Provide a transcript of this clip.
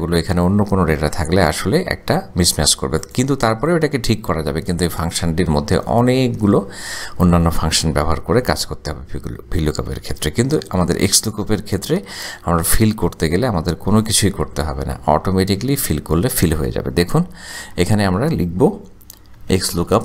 গুলো এখানে অন্য কোনো ডেটা থাকলে আসলে একটা মিসম্যাচ করবে, কিন্তু তারপরে এটাকে ঠিক করা যাবে। কিন্তু এই ফাংশনটির মধ্যে অনেকগুলো অন্যান্য ফাংশন ব্যবহার করে কাজ করতে হবে ভিলুকআপের ক্ষেত্রে। কিন্তু আমাদের এক্সলুকআপের ক্ষেত্রে আমরা ফিল করতে গেলে আমাদের কোনো কিছুই করতে হবে না, অটোমেটিকলি ফিল করলে ফিল হয়ে যাবে। দেখুন এখানে আমরা লিখব এক্সলুকআপ